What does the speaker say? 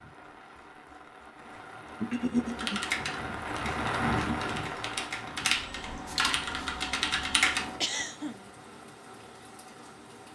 (no speech)